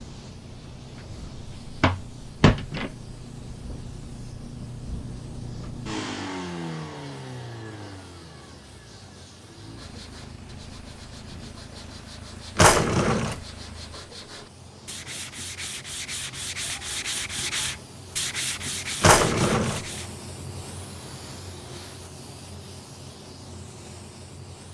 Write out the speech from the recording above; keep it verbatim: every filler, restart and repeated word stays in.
(no speech)